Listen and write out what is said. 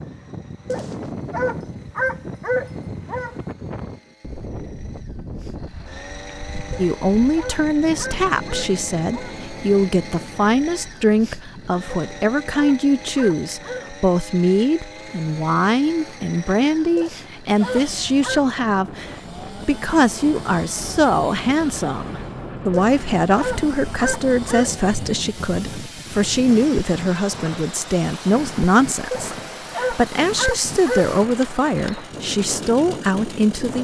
You only turn this tap, she said. You'll get the finest drink of whatever kind you choose, both mead and wine and brandy, and this you shall have because you are so handsome. The wife had off to her custards as fast as she could, for she knew that her husband would stand no nonsense. But as she stood there over the fire, she stole out into the